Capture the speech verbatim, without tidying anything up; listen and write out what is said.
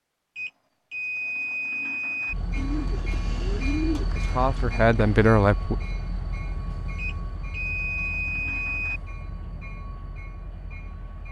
Softer head than bitter lip.